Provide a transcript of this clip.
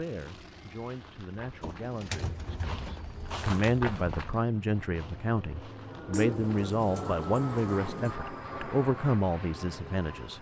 There, joined to the natural gallantry of these troops, commanded by the prime gentry of the county, made them resolve by one vigorous effort to overcome all these disadvantages.